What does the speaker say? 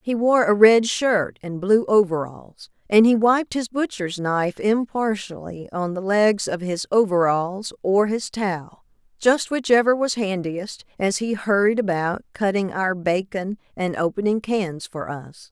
He wore a red shirt and blue overalls, and he wiped his butcher's knife impartially on the legs of his overalls or his towel, just whichever was handiest, as he hurried about cutting our bacon and opening cans for us.